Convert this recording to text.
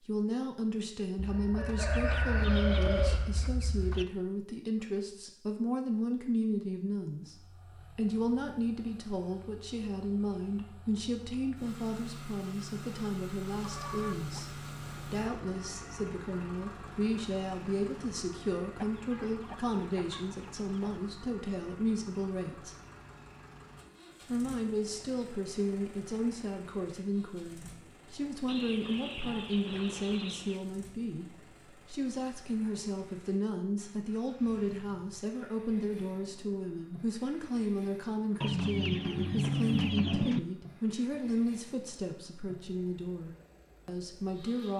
You'll now understand how my mother's grateful remembrance associated her with the interests of more than one community of nuns, and you will not need to be told what she had in mind when she obtained my father's promise at the time of her last illness. Doubtless, said the Colonel, we shall be able to secure comfortable accommodations at some modest hotel at reasonable rates. Her mind was still pursuing its own sad course of inquiry. She was wondering in what part of England Sandy Seal might be. She was asking herself if the nuns at the old moated house ever opened their doors to women, whose one claim on their common Christianity was claimed to be pitied, when she heard Linley's footsteps approaching the door. As, my dear